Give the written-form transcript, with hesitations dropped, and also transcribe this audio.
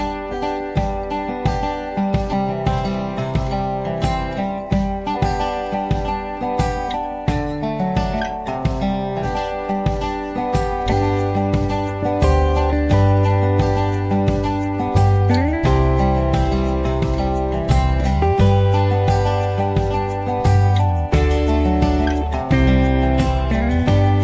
(no speech)